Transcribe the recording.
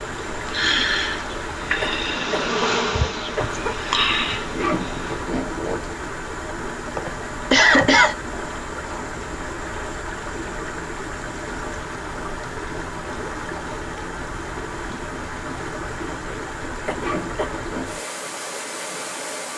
(no speech)